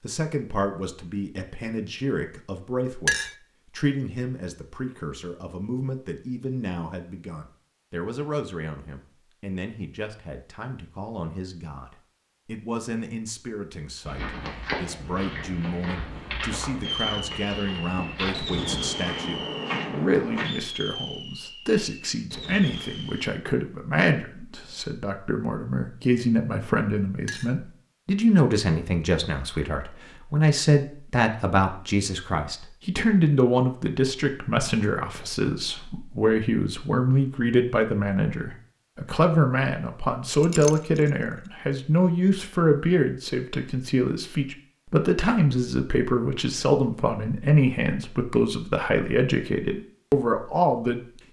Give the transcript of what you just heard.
The second part was to be a panegyric of Braithwaite, treating him as the precursor of a movement that even now had begun. There was a rosary on him, and then he just had time to call on his God. It was an inspiriting sight, this bright June morning, to see the crowds gathering round Braithwaite's statue. "Really, Mr. Holmes, this exceeds anything which I could have imagined," said Dr. Mortimer, gazing at my friend in amazement. "Did you notice anything just now, sweetheart, when I said that about Jesus Christ?" He turned into one of the district messenger offices, where he was warmly greeted by the manager. "A clever man upon so delicate an errand has no use for a beard save to conceal his features. But the Times is a paper which is seldom found in any hands but those of the highly educated. Over all the..."